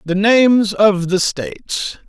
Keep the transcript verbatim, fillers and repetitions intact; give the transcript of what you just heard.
The names of the states.